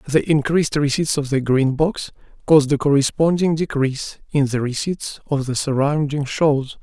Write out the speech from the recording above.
The increased receipts of the green box caused the corresponding decrease in the receipts of the surrounding shows.